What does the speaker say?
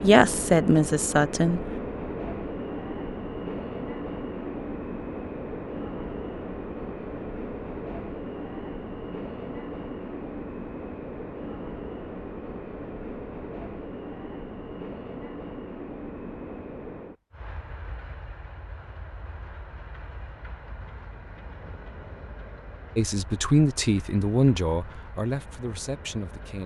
"Yes," said Mrs. Sutton. Spaces between the teeth in the one jaw are left for the reception of the canine.